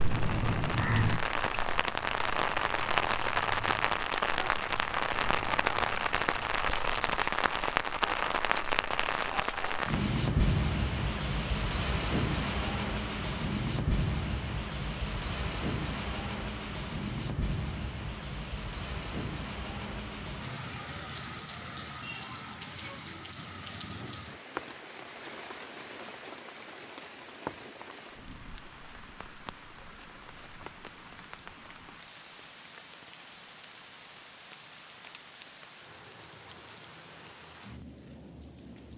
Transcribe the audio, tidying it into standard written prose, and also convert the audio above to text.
(no speech)